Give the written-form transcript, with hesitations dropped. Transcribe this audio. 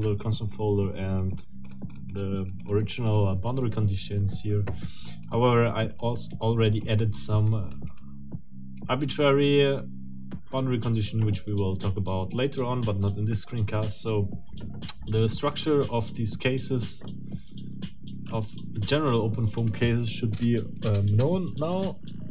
the constant folder and the original boundary conditions here. However, I also already added some arbitrary boundary condition, which we will talk about later on, but not in this screencast. So the structure of these cases, of general OpenFOAM cases, should be known now.